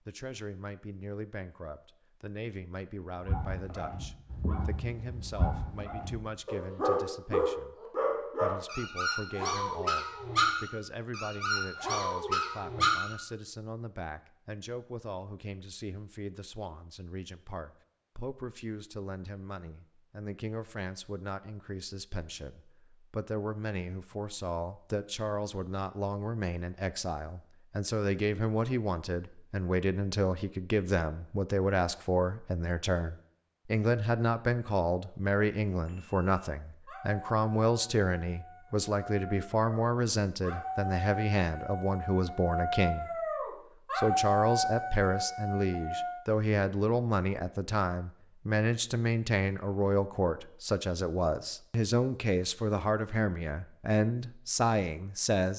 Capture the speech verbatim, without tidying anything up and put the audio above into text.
The treasury might be nearly bankrupt. The navy might be routed by the Dutch. The king himself might be too much given to dissipation. But his people forgave him all, because everybody knew that Charles would clap an honest citizen on the back and joke with all who came to see him feed the swans in Regent Park. Pope refused to lend him money, and the King of France would not increase his pension. But there were many who foresaw that Charles would not long remain in exile, and so they gave him what he wanted, and waited until he could give them what they would ask for in their turn. England had not been called Merry England for nothing, and Cromwell's tyranny was likely to be far more resented than the heavy hand of one who was born a king. So Charles at Paris and Liege, though he had little money at the time, managed to maintain a royal court such as it was. His own case for the heart of Hermia, and, sighing, says,